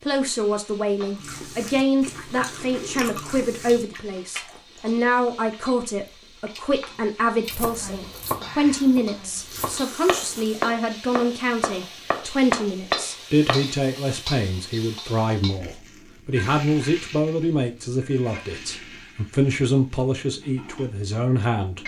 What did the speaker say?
Closer was the wailing. Again, that faint tremor quivered over the place, and now I caught it, a quick and avid pulsing. 20 minutes. Subconsciously, I had gone on counting. 20 minutes. Did he take less pains, he would thrive more. But he handles each bow that he makes as if he loved it, and finishes and polishes each with his own hand.